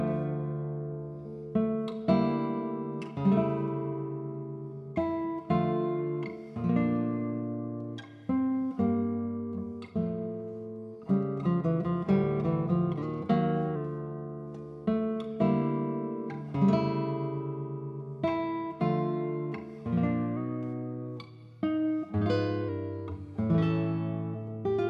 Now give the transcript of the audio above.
(no speech)